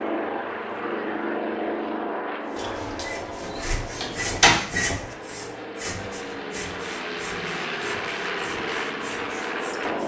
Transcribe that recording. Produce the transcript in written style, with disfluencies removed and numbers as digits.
(no speech)